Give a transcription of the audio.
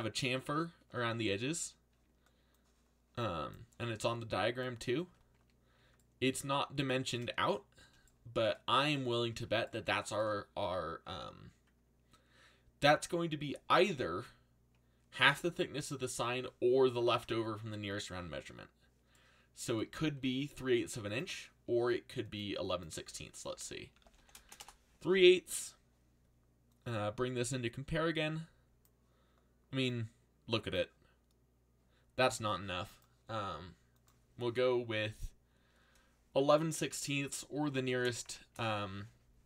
a chamfer around the edges. And it's on the diagram too. It's not dimensioned out, but I am willing to bet that that's that's going to be either half the thickness of the sign or the leftover from the nearest round measurement. So it could be 3/8 of an inch, or it could be 11/16. Let's see. 3/8. Bring this in to compare again. I mean, look at it. That's not enough. We'll go with 11/16 or the nearest